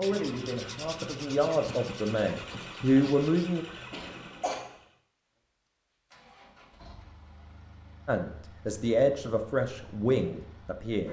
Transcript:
Already within half a dozen yards of the men, who were moving, and as the edge of a fresh wing appeared.